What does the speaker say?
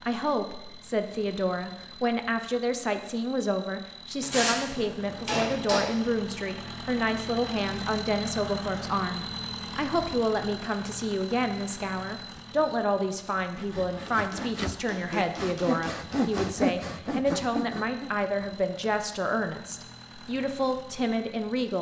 "I hope," said Theodora, when, after their sightseeing was over, she stood on the pavement before the door in Broome Street, her nice little hand on Denis Oglethorpe's arm. "I hope you will let me come to see you again, Miss Gower." "Don't let all these fine people and fine speeches turn your head, Theodora," he would say, in a tone that might either have been jest or earnest. Beautiful, timid, and regal